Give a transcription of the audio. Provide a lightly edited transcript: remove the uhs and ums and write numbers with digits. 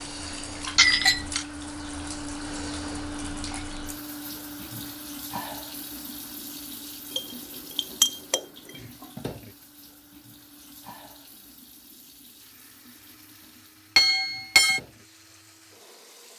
(no speech)